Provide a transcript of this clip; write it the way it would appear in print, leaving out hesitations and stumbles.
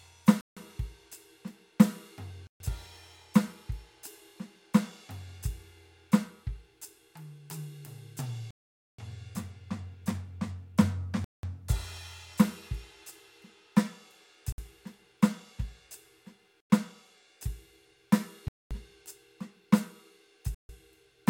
(no speech)